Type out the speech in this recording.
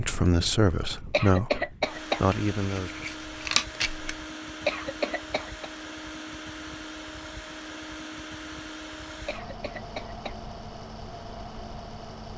from this service. No, not even those.